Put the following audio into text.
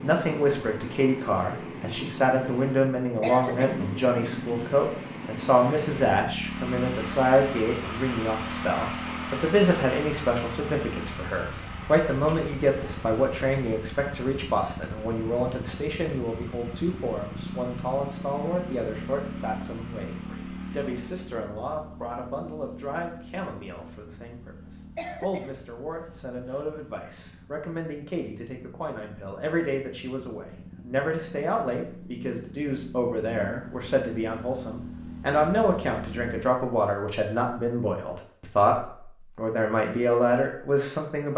Nothing whispered to Katie Carr as she sat at the window mending a long rent in Johnny's school coat and saw Mrs. Ashe come in at the side gate and ring the office bell. But the visit had any special significance for her. Write the moment you get this by what train you expect to reach Boston, and when you roll into the station you will behold 2 forms, one tall and stalwart, the other short and fatsome, waiting for you. Debbie's sister-in-law brought a bundle of dried chamomile for the same purpose. Old Mr. Wart sent a note of advice, recommending Katie to take a quinine pill every day that she was away, never to stay out late, because the dews over there were said to be unwholesome, and on no account to drink a drop of water which had not been boiled. Thought, or there might be a ladder, was something about